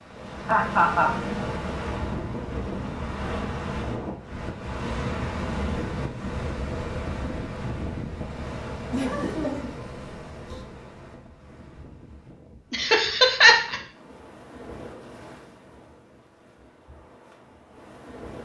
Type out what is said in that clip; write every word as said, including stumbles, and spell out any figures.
(no speech)